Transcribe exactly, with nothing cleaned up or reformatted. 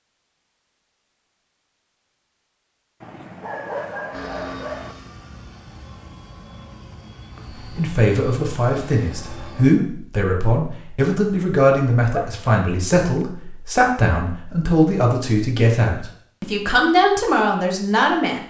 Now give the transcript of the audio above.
in favour of the five thinnest, who, thereupon, evidently regarding the matter as finally settled, sat down and told the other two to get out. If you come down tomorrow and there's not a man,